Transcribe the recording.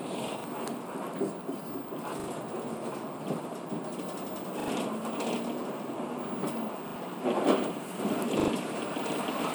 (no speech)